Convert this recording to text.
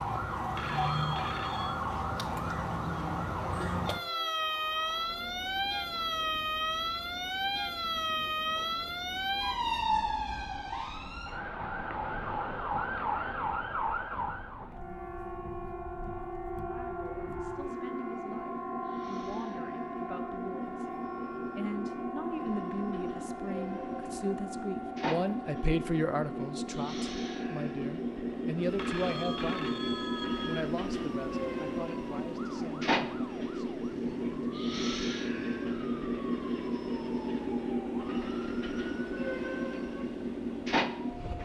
His grief. One, I paid for your articles, Trot, my dear, and the other two I have brought you. When I lost the rest, I thought it wise to send